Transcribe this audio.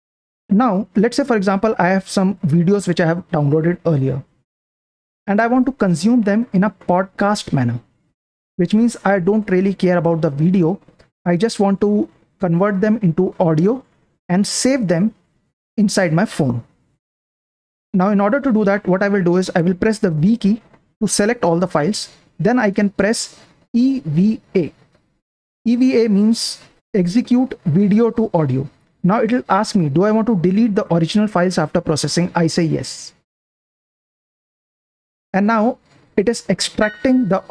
Now, let's say, for example, I have some videos which I have downloaded earlier, and I want to consume them in a podcast manner, which means I don't really care about the video. I just want to convert them into audio and save them inside my phone. Now, in order to do that, what I will do is I will press the V key to select all the files. Then I can press EVA. EVA means execute video to audio. Now it will ask me, do I want to delete the original files after processing? I say yes. And now it is extracting the